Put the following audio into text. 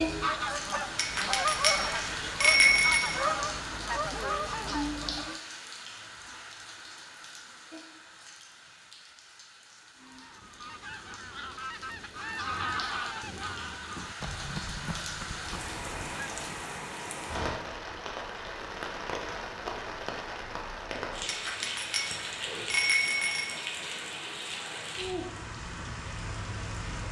(no speech)